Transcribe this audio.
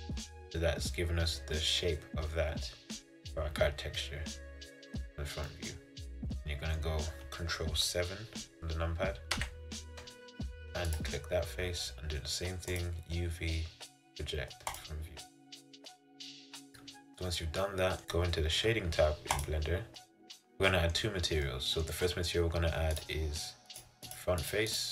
So that's given us the shape of that for our card texture in the front view. And you're going to go Control 7 on the numpad and click that face and do the same thing, UV project from view. So once you've done that, go into the shading tab in Blender. We're going to add two materials. So the first material we're going to add is front face.